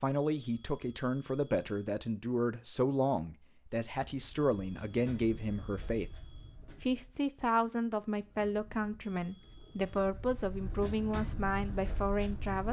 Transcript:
Finally he took a turn for the better that endured so long that Hattie Sterling again gave him her faith. 50,000 of my fellow countrymen, the purpose of improving one's mind by foreign travel